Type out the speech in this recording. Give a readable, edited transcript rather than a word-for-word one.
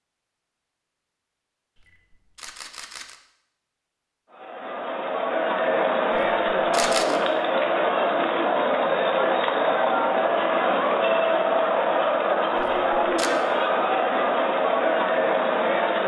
(no speech)